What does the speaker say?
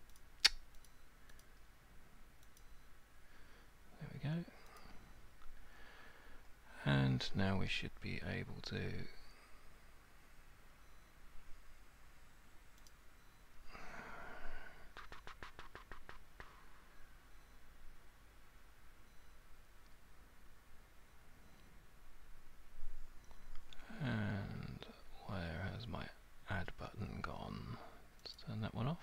There we go. And now we should be able to and where has my add button gone? Let's turn that one off.